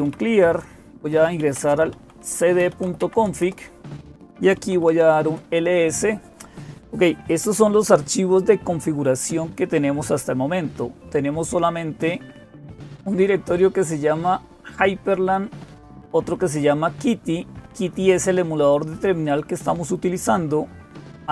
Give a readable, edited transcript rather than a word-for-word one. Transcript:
un clear, voy a ingresar al cd.config y aquí voy a dar un ls. Ok, estos son los archivos de configuración que tenemos hasta el momento. Tenemos solamente un directorio que se llama Hyperland, otro que se llama Kitty. Kitty es el emulador de terminal que estamos utilizando.